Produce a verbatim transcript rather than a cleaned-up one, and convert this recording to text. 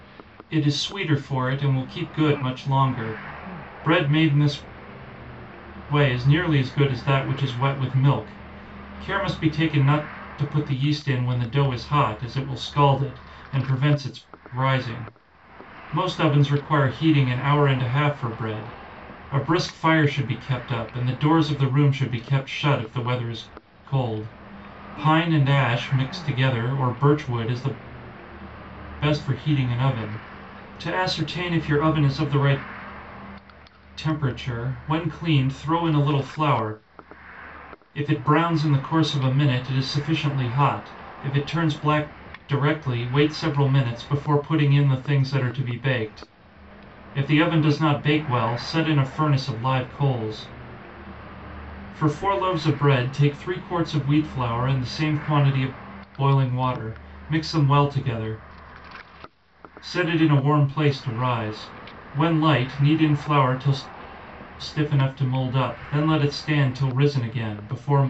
It is sweeter for it, and will keep good much longer. Bread made in this way is nearly as good as that which is wet with milk. Care must be taken not to put the yeast in when the dough is hot, as it will scald it, and prevents its rising. Most ovens require heating an hour and a half for bread. A brisk fire should be kept up, and the doors of the room should be kept shut if the weather is cold. Pine and ash mixed together, or birch wood, is the best for heating an oven. To ascertain if your oven is of the right temperature, when cleaned, throw in a little flour. If it browns in the course of a minute, it is sufficiently hot. If it turns black directly, wait several minutes before putting in the things that are to be baked. If the oven does not bake well, set in a furnace of live coals. For four loaves of bread, take three quarts of wheat flour and the same quantity of boiling water. Mix them well together. Set it in a warm place to rise. When light, knead in flour till stiff enough to mold up, then let it stand till risen again, before